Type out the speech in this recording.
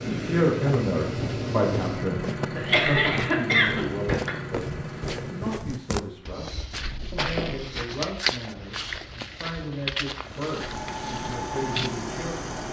Dear Eleanor, cried Catherine, trusting he was in the way, do not be so distressed. Convey it the right manner, and try to make it burst into a praiseworthy cheerfulness.